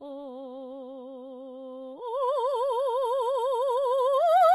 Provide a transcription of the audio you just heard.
(no speech)